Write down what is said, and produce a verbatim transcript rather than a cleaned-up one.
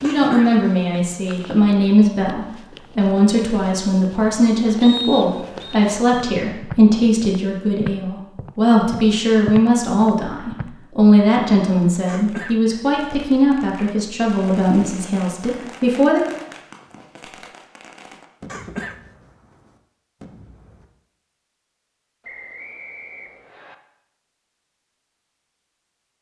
You don't remember me, I see, but my name is Belle, and once or twice when the parsonage has been full, I have slept here and tasted your good ale. Well, to be sure, we must all die. Only that gentleman said he was quite picking up after his trouble about Missus Hale's death. Before the...